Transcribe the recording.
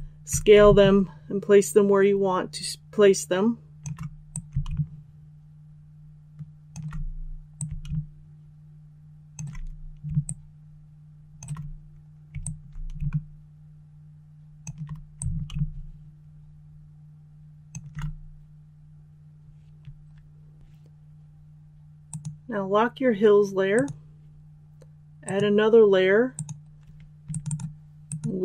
scale them and place them where you want to place them. Now lock your hills layer, add another layer